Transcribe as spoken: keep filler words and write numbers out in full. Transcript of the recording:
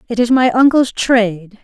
It is my uncle's trade,